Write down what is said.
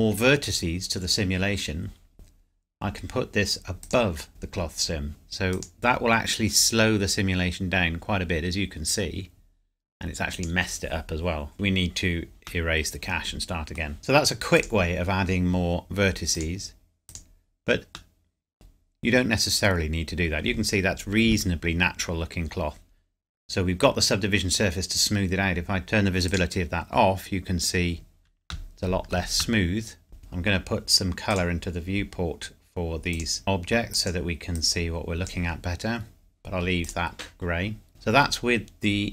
more vertices to the simulation, I can put this above the cloth sim. So that will actually slow the simulation down quite a bit, as you can see. And it's actually messed it up as well. We need to erase the cache and start again. So that's a quick way of adding more vertices. But you don't necessarily need to do that. You can see that's reasonably natural looking cloth. So we've got the subdivision surface to smooth it out. If I turn the visibility of that off, you can see it's a lot less smooth. I'm going to put some color into the viewport for these objects so that we can see what we're looking at better. But I'll leave that grey. So that's with the